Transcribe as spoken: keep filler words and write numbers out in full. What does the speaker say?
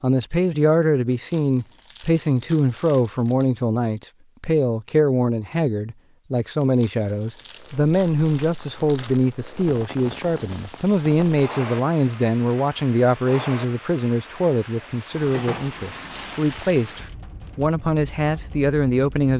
On this paved yard are to be seen, pacing to and fro from morning till night, pale, careworn, and haggard, like so many shadows, the men whom justice holds beneath the steel she is sharpening. Some of the inmates of the lion's den were watching the operations of the prisoner's toilet with considerable interest. We placed, one upon his hat, the other in the opening of